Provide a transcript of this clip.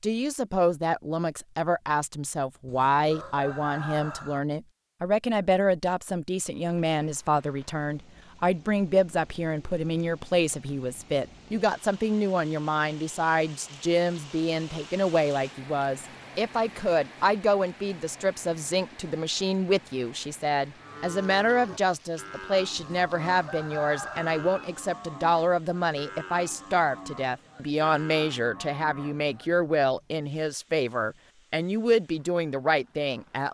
Do you suppose that lummox ever asked himself why I want him to learn it? I reckon I better adopt some decent young man, his father returned. I'd bring Bibbs up here and put him in your place if he was fit. You got something new on your mind besides Jim's being taken away like he was. If I could, I'd go and feed the strips of zinc to the machine with you, she said. As a matter of justice, the place should never have been yours, and I won't accept $1 of the money if I starve to death. Beyond measure to have you make your will in his favor, and you would be doing the right thing at